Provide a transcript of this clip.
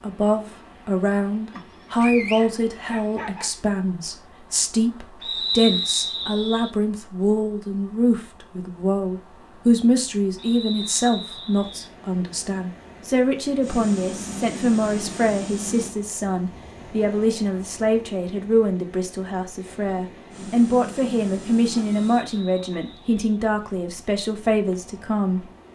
Above, around, high-vaulted hell expands, steep, dense, a labyrinth walled and roofed with woe, whose mysteries even itself not understand. Sir Richard upon this sent for Maurice Frere, his sister's son. The abolition of the slave trade had ruined the Bristol house of Frere, and bought for him a commission in a marching regiment, hinting darkly of special favours to come.